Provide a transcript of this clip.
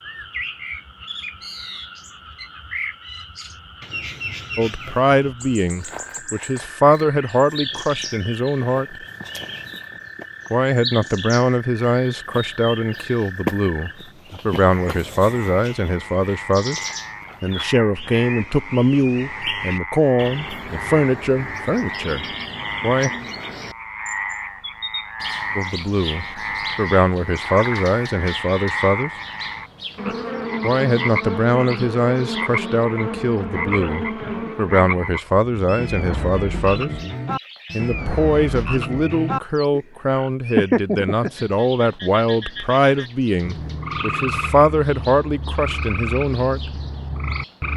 Old pride of being, which his father had hardly crushed in his own heart. Why had not the brown of his eyes crushed out and killed the blue? For brown were his father's eyes and his father's father's. And the sheriff came and took my mule and the corn, the furniture. Furniture? Why? Of the blue. For brown were his father's eyes and his father's father's. Why had not the brown of his eyes crushed out and killed the blue? For brown were his father's eyes and his father's father's. In the poise of his little curl-crowned head did there not sit all that wild pride of being, which his father had hardly crushed in his own heart?